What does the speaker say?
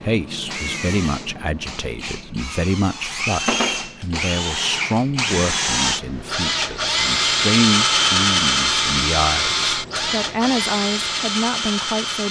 case was very much agitated and very much flushed, and there were strong workings in features and strange gleams in the eyes. But Anna's eyes had not been quite so